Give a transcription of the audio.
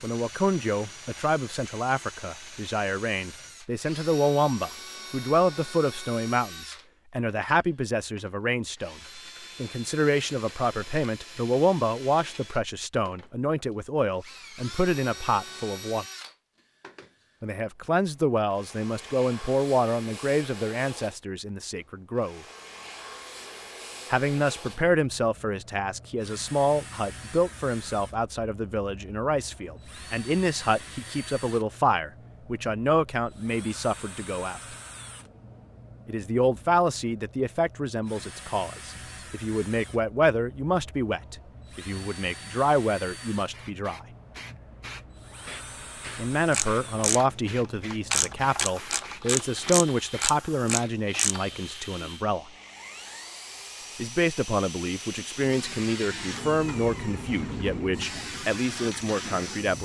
When the Wakonjo, a tribe of Central Africa, desire rain, they send to the Wawamba, who dwell at the foot of snowy mountains, and are the happy possessors of a rainstone. In consideration of a proper payment, the Wawamba wash the precious stone, anoint it with oil, and put it in a pot full of water. When they have cleansed the wells, they must go and pour water on the graves of their ancestors in the sacred grove. Having thus prepared himself for his task, he has a small hut built for himself outside of the village in a rice field, and in this hut he keeps up a little fire, which on no account may be suffered to go out. It is the old fallacy that the effect resembles its cause. If you would make wet weather, you must be wet. If you would make dry weather, you must be dry. In Manipur, on a lofty hill to the east of the capital, there is a stone which the popular imagination likens to an umbrella. It is based upon a belief which experience can neither confirm nor confute, yet which, at least in its more concrete application,